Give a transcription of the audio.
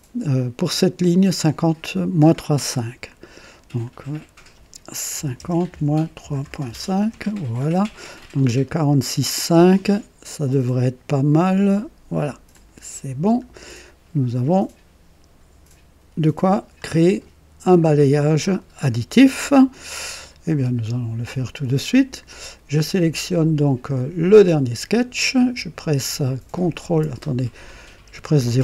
pour cette ligne 50 moins 3,5. Donc 50 moins 3,5, voilà. Donc j'ai 46,5, ça devrait être pas mal. Voilà, c'est bon. Nous avons de quoi créer un balayage additif. Eh bien, nous allons le faire tout de suite. Je sélectionne donc le dernier sketch. Je presse CTRL, attendez, je presse